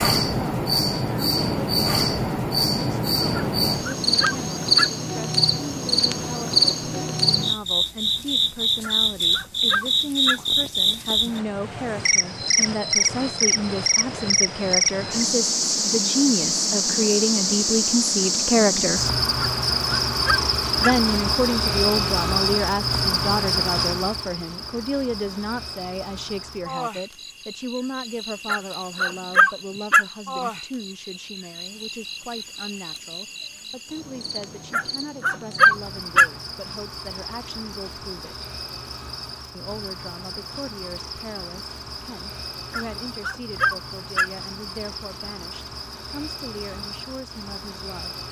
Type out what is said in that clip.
Novel and deep personality, existing in this person having no character, and that precisely in this absence of character consists the genius of creating a deeply conceived character. Then, when according to the old drama, Lear asks his daughters about their love for him, Cordelia does not say, as Shakespeare has it, that she will not give her father all her love, but will love her husband too should she marry, which is quite unnatural, but simply says that she cannot express her love in words, but hopes that her actions will prove it. In the older drama, the courtier's Perillus, Kent, who had interceded for Cordelia and was therefore banished, comes to Lear and assures him of his love.